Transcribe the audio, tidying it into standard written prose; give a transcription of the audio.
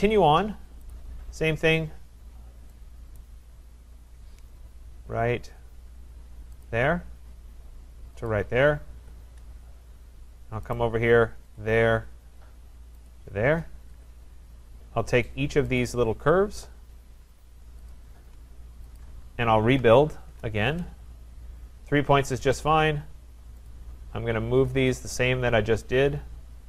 Continue on. Same thing. Right there to right there. I'll come over here, there, to there. I'll take each of these little curves and I'll rebuild again. 3 points is just fine. I'm going to move these the same that I just did.